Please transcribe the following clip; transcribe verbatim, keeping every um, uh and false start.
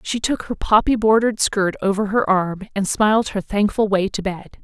She took her poppy-bordered skirt over her arm and smiled her thankful way to bed.